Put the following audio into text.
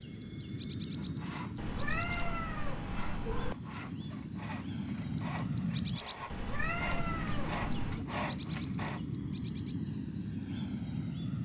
(no speech)